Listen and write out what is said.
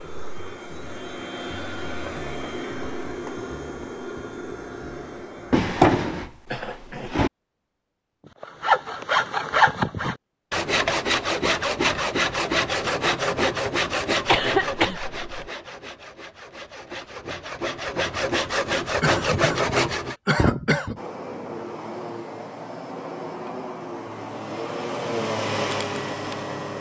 (no speech)